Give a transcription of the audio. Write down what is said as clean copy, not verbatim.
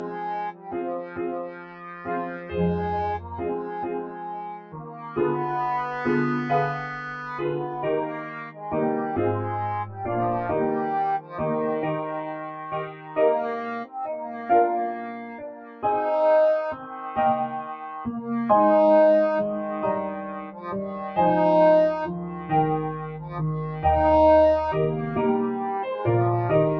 (no speech)